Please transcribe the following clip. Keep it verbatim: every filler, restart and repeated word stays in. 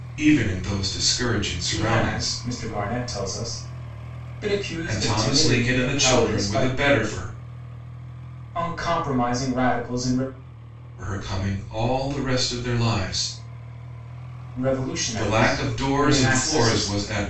even in those discouraging surroundings. Had, Mister Barnett tells us, been accused and Thomas Lincoln and the children were the better for uncompromising radicals in re her coming all the rest of their lives. Revolutionaries. The lack of doors and floors was at